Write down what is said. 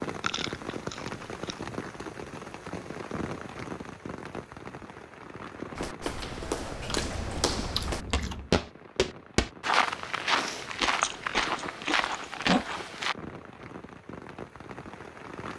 (no speech)